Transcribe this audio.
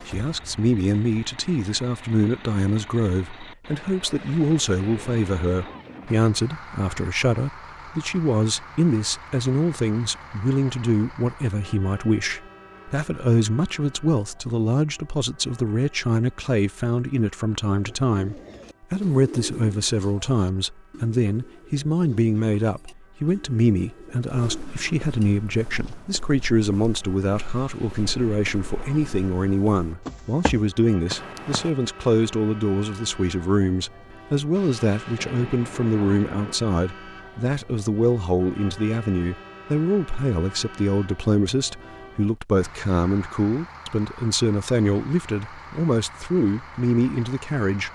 She asks Mimi and me to tea this afternoon at Diana's Grove, and hopes that you also will favour her. He answered, after a shudder, that she was, in this as in all things, willing to do whatever he might wish. Bafford owes much of its wealth to the large deposits of the rare china clay found in it from time to time. Adam read this over several times, and then, his mind being made up, he went to Mimi and asked if she had any objection. This creature is a monster without heart or consideration for anything or anyone. While she was doing this, the servants closed all the doors of the suite of rooms, as well as that which opened from the room outside, that of the well-hole into the avenue. They were all pale except the old diplomatist, who looked both calm and cool. Husband and Sir Nathaniel lifted, almost threw, Mimi into the carriage.